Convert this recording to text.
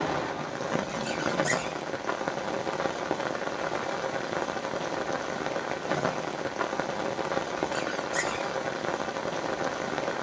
(no speech)